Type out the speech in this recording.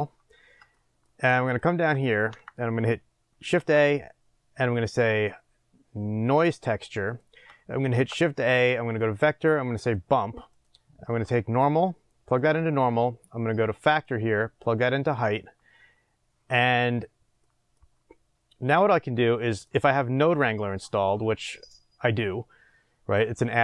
And I'm going to come down here and I'm going to hit Shift A and I'm going to say noise texture. I'm going to hit Shift A, I'm going to go to vector, I'm going to say bump. I'm going to take normal, plug that into normal. I'm going to go to factor here, plug that into height. And now what I can do is, if I have Node Wrangler installed, which I do, right? It's an